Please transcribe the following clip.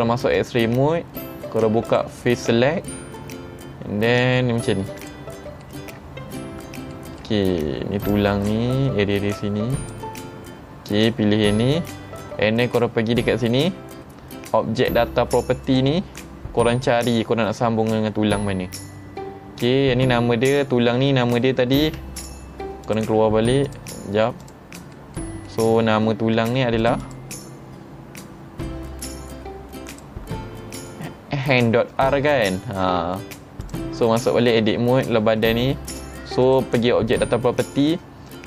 Masuk X remote, korang buka face select, and then ni macam ni. Okay, ni tulang ni, area sini. Okay, pilih yang ni, and then korang pergi dekat sini, object data property ni, korang cari korang nak sambung dengan tulang mana. Okay, yang ni nama dia, tulang ni nama dia tadi. Korang keluar balik, sekejap. So, nama tulang ni adalah hand.r kan. So masuk balik edit mode lah badan ni. So pergi objek data property,